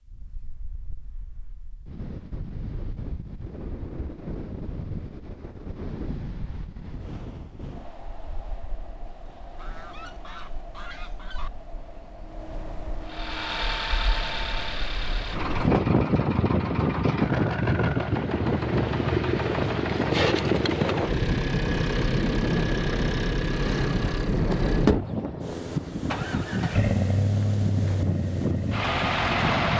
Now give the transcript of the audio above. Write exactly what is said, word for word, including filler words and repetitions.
(no speech)